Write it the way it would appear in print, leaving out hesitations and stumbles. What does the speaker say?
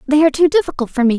They are too difficult for me.